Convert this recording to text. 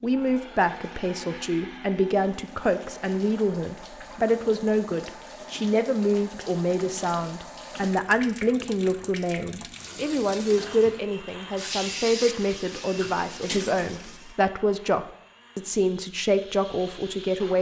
We moved back a pace or two and began to coax and wheedle her, but it was no good. She never moved or made a sound, and the unblinking look remained. Everyone who is good at anything has some favourite method or device of his own. That was Jock. It seemed to shake Jock off or to get away